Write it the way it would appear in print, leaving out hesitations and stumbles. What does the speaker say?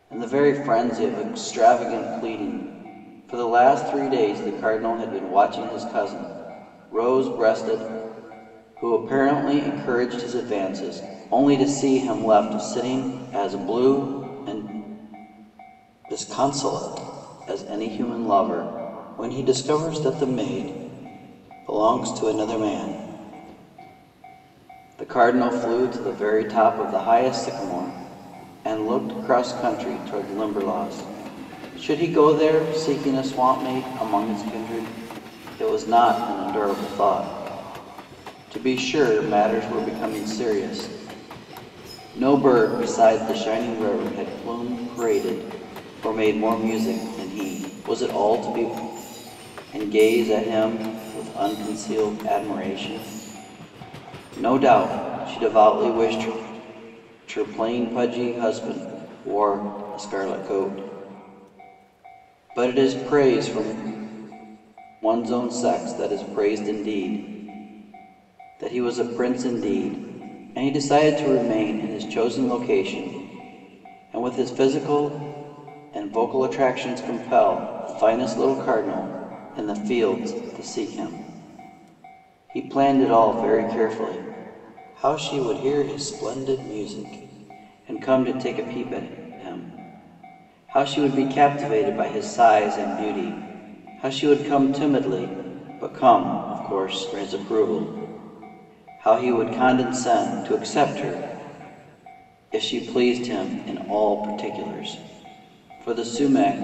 in the very frenzy of extravagant pleading. For the last 3 days the Cardinal had been watching his cousin, rose-breasted, who apparently encouraged his advances, only to see him left sitting as blue and disconsolate as any human lover when he discovers that the maid belongs to another man. The Cardinal flew to the very top of the highest sycamore and looked across country toward the Limberlost. Should he go there, seeking a swamp mate among his kindred? It was not an endurable thought. To be sure, matters were becoming serious. No bird beside the shining river had plumed, paraded, or made more music than he. Was it all to be and gaze at him with unconcealed admiration? No doubt she devoutly wished her plain, pudgy husband wore a scarlet coat. But it is praise from one's own sex that is praised indeed, that he was a prince indeed, and he decided to remain in his chosen location, and with his physical and vocal attractions compel the finest little cardinal in the fields to seek him. He planned it all very carefully, how she would hear his splendid music and come to take a peep at him, how she would be captivated by his size and beauty, how she would come timidly, but come, of course, for his approval, how he would condescend to accept her if she pleased him in all particulars. For the sumac